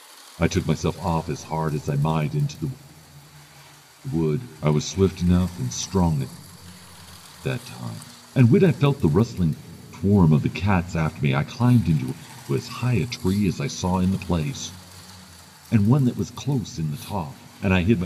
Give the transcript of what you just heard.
I took myself off as hard as I might into the wood. I was swift enough and strong at that time, and when I felt the rustling swarm of the cats after me, I climbed into as high a tree as I saw in the place, and one that was close in the top, and I hid